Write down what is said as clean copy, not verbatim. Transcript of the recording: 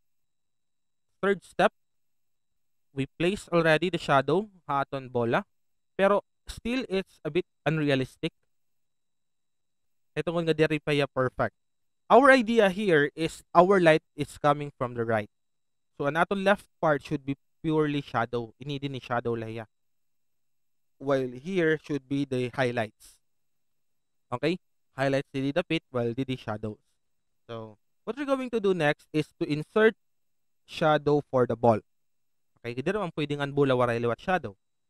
Third step, we placed already the shadow Haton Bola. Pero still, it's a bit unrealistic. Ito kung nga diri pa ya perfect. Our idea here is our light is coming from the right. So, ang aton left part should be purely shadow. Inidi ni shadow laya. While here should be the highlights. Okay? Highlights didi dapit while didi shadows. So, what we're going to do next is to insert shadow for the ball. Okay? Hindi naman pwedeng ang bola waray liwat shadow.